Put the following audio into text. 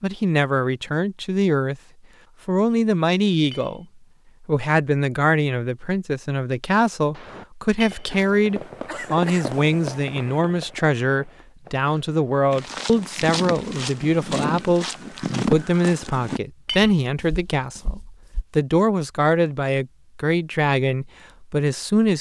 but he never returned to the earth, for only the mighty eagle, who had been the guardian of the princess and of the castle, could have carried on his wings the enormous treasure down to the world, pulled several of the beautiful apples, and put them in his pocket. Then he entered the castle. The door was guarded by a great dragon, but as soon as